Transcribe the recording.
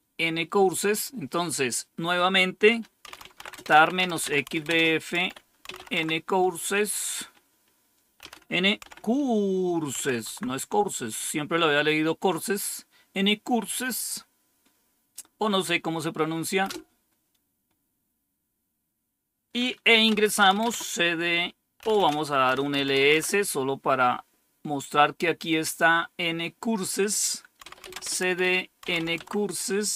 nCourses. Entonces, nuevamente, tar-xbf nCourses. nCourses, no es courses, siempre lo había leído courses. nCourses, o no sé cómo se pronuncia. E ingresamos cd, o vamos a dar un ls solo para mostrar que aquí está nCourses. cd nCourses.